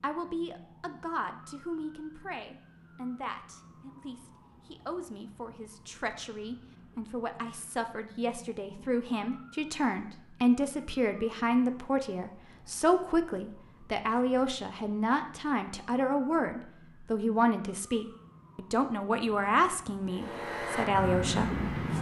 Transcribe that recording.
I will be a god to whom he can pray, and that, at least, he owes me for his treachery, and for what I suffered yesterday through him." She turned and disappeared behind the portiere so quickly that Alyosha had not time to utter a word, though he wanted to speak. "I don't know what you are asking me," said Alyosha.